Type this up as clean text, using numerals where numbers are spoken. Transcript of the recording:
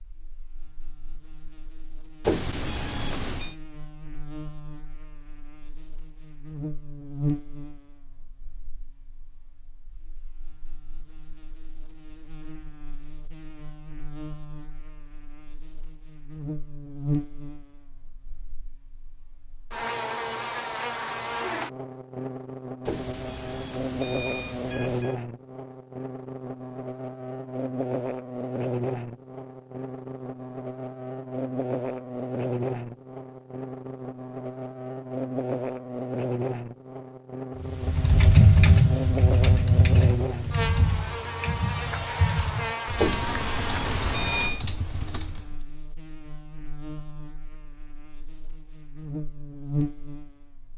(no speech)